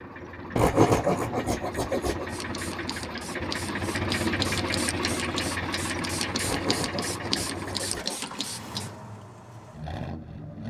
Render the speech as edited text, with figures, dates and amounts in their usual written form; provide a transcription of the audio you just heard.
(no speech)